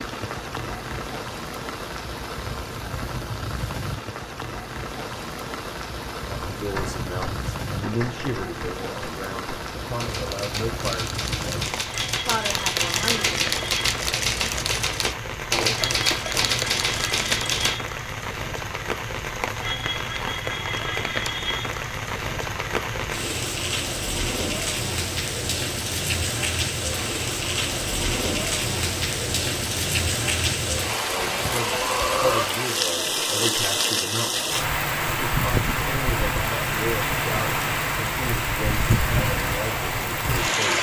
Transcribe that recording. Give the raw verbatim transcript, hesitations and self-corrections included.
Deal with some mountains. And then shivered a bit on the ground. Thomas allowed no fire to be lighted. Father had more money. They passed through the mountains. This caused only that the hot air of the south continued to gain the power and light to the face.